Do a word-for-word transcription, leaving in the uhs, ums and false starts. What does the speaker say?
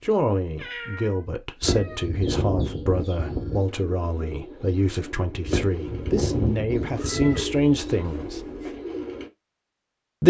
"Johnny," Gilbert said to his half-brother, Walter Raleigh, a youth of twenty-three, "this knave hath seen strange things."